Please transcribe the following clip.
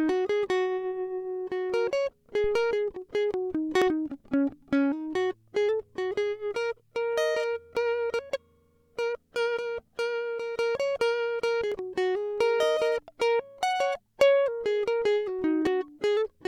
(no speech)